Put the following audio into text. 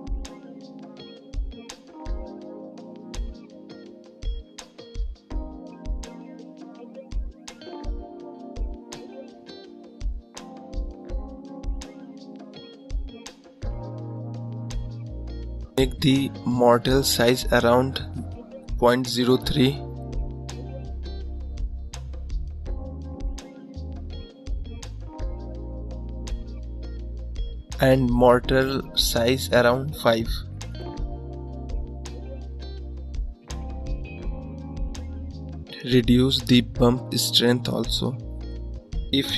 Make the mortar size around 0.03. and mortar size around 5. Reduce the pump strength also. If